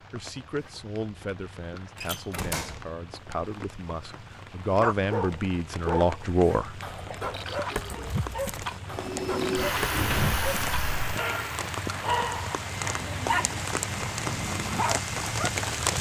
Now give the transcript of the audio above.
Her secrets, old feather fans, tasseled dance cards, powdered with musk, a god of amber beads in her locked drawer.